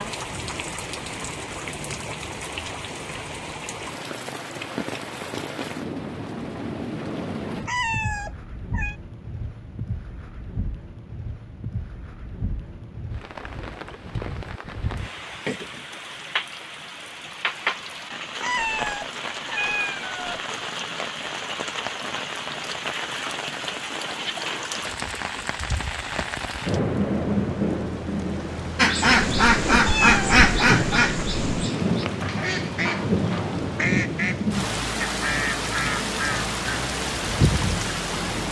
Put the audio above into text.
(no speech)